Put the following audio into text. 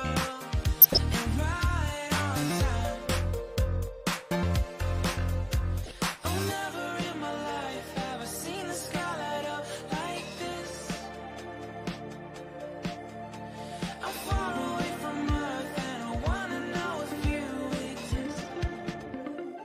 (no speech)